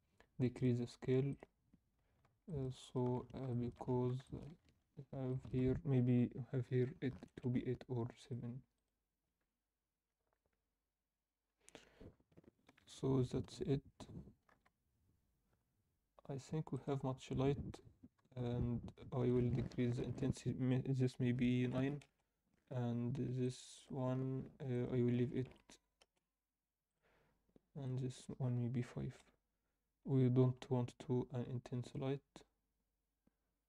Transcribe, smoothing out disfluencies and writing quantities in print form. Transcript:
decrease the scale. Because I have here, maybe have here it to be 8 or 7. So that's it. I think we have much light, and I will decrease the intensity. This may be 9, and this one I will leave it, and this one may be 5. We don't want to an intense light.